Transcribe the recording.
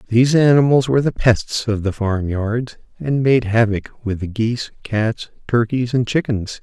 These animals were the pests of the farmyards and made havoc with the geese, cats, turkeys, and chickens.